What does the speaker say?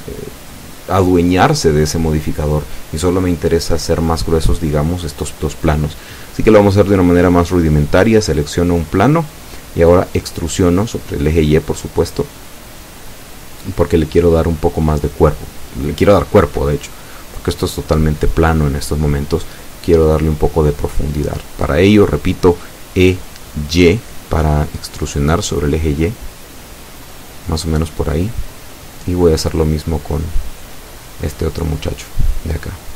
adueñarse de ese modificador, y solo me interesa hacer más gruesos, digamos, estos dos planos. Así que lo vamos a hacer de una manera más rudimentaria. Selecciono un plano y ahora extrusiono sobre el eje Y, por supuesto, porque le quiero dar un poco más de cuerpo. Le quiero dar cuerpo, de hecho, porque esto es totalmente plano en estos momentos. Quiero darle un poco de profundidad. Para ello, repito, EY para extrusionar sobre el eje Y, más o menos por ahí, y voy a hacer lo mismo con este otro muchacho de acá.